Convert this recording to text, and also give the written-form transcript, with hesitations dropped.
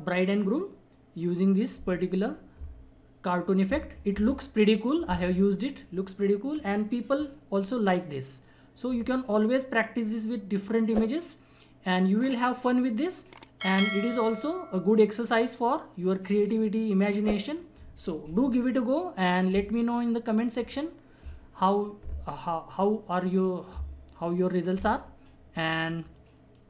bride and groom using this particular cartoon effect. It looks pretty cool. I have used it, looks pretty cool, and people also like this. So you can always practice this with different images and you will have fun with this, and it is also a good exercise for your creativity, imagination. So do give it a go and let me know in the comment section how your results are. And